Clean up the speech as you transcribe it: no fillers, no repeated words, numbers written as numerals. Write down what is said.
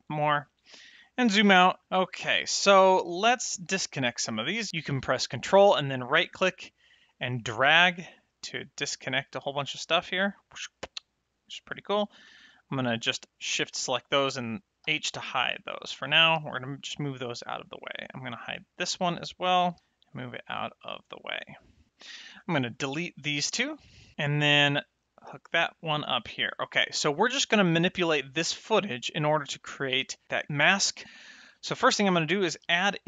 more and zoom out. Okay, so let's disconnect some of these. You can press Control and then right click and drag to disconnect a whole bunch of stuff here, which is pretty cool. I'm gonna just shift select those and H to hide those. For now, we're gonna just move those out of the way. I'm gonna hide this one as well, move it out of the way. I'm gonna delete these two and then hook that one up here. Okay, so we're just gonna manipulate this footage in order to create that mask. So first thing I'm gonna do is add